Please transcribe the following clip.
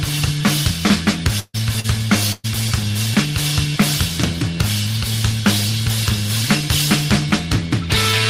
(no speech)